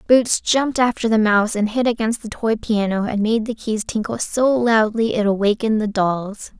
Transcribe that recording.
Boots jumped after the mouse and hit against the toy piano and made the keys tinkle so loudly it awakened the dolls.